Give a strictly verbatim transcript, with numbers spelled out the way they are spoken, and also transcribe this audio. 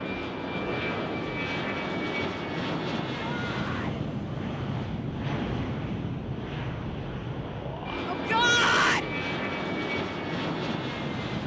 (no speech)